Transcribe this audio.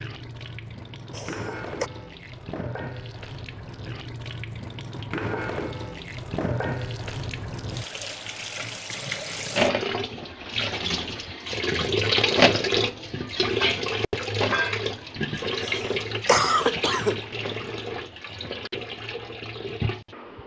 (no speech)